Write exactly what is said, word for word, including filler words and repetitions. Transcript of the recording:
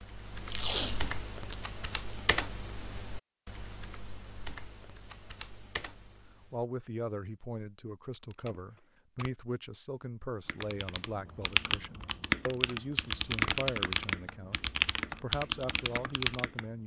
while with the other he pointed to a crystal cover, beneath which a silken purse lay on a black velvet cushion. "Oh, it is useless to inquire," returned the Count. "Perhaps, after all, he was not the man